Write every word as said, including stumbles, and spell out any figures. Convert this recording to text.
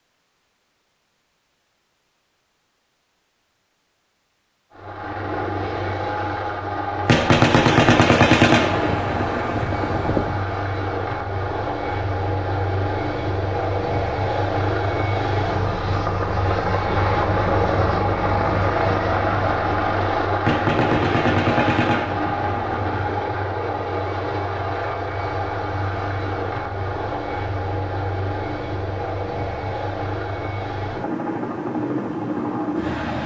(no speech)